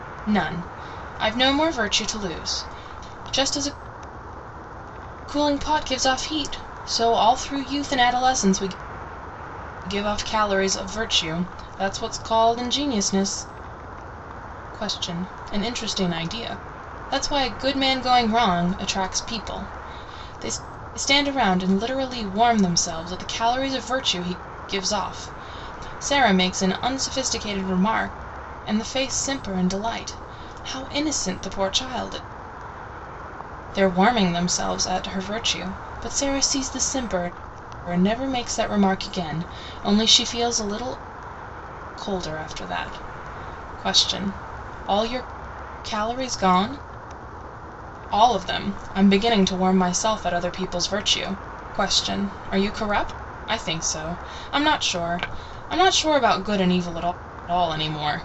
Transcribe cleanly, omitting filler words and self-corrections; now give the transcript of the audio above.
None. I've no more virtue to lose. Just as a cooling pot gives off heat, so all through youth and adolescence we give off calories of virtue. That's what's called ingenuousness. Question. An interesting idea. That's why a good man going wrong attracts people. They stand around and literally warm themselves with the calories of virtue he gives off. Sarah makes an unsophisticated remark, and the face simper in delight. How innocent the poor child is. They're warming themselves at her virtue, but Sarah sees the simper and never makes that remark again, only she feels a little colder after that. Question. All your calories gone? All of them. I'm beginning to warm myself at other people's virtue. Question. Are you corrupt? I think so. I'm not sure. I'm not sure about good and evil at all anymore.